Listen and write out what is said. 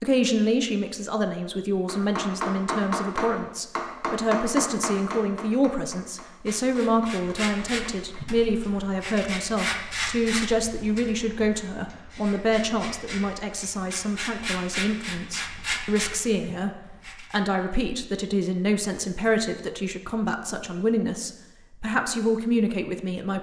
Occasionally she mixes other names with yours and mentions them in terms of abhorrence, but her persistency in calling for your presence is so remarkable that I am tempted, merely from what I have heard myself, to suggest that you really should go to her on the bare chance that you might exercise some tranquilizing influence, risk seeing her, and I repeat that it is in no sense imperative that you should combat such unwillingness. Perhaps you will communicate with me at my